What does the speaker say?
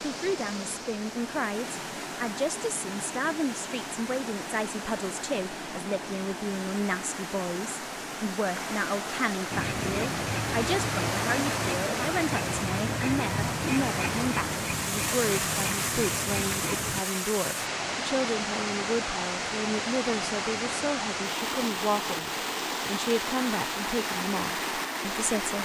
He threw down his spoon and cried. I'd just as soon starve in the streets and wade in its icy puddles too, as live here with you and your nasty boys, and work in that old canning factory. I just wonder how you'd feel if I went out tonight and never came back. I was worried about his boots running into the cabin door. The children playing in the woodpile told me Mother said they were so heavy she couldn't walk in, and she had come back and taken them off. The city.